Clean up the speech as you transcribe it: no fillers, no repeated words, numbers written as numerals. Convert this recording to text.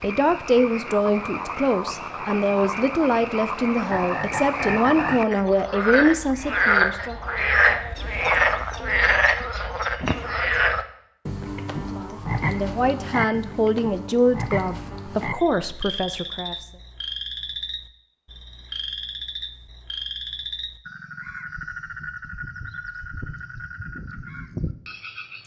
A dark day was drawing to its close, and there was little light left in the hall, except in one corner where a rainy sunset beam struck and a white hand holding a jeweled glove. "Of course," Professor Kraft said.